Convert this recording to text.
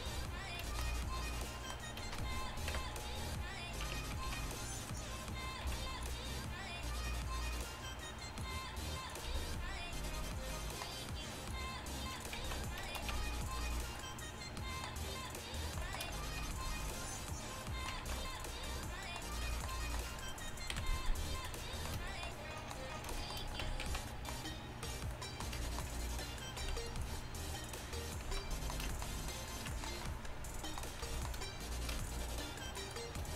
(no speech)